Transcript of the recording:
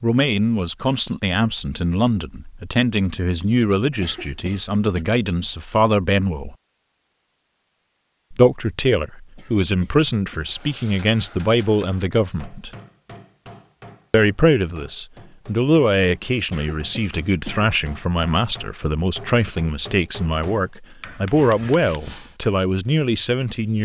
Romain was constantly absent in London, attending to his new religious duties under the guidance of Father Benwell. Dr. Taylor, who was imprisoned for speaking against the Bible and the government. Very proud of this, and although I occasionally received a good thrashing from my master for the most trifling mistakes in my work, I bore up well till I was nearly 17 years